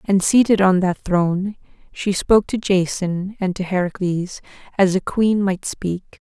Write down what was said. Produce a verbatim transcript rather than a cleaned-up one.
And seated on that throne, she spoke to Jason and to Heracles as a queen might speak.